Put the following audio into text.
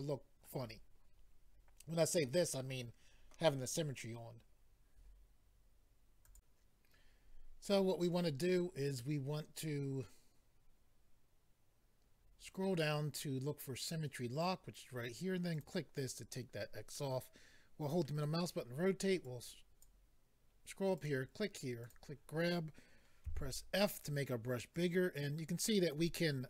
look funny. When I say this, I mean having the symmetry on. So what we want to do is we want to scroll down to look for symmetry lock, which is right here, and then click this to take that X off. We'll hold the middle mouse button, rotate. We'll scroll up here, click grab, press F to make our brush bigger, and you can see that we can